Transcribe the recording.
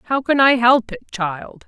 How can I help it, child?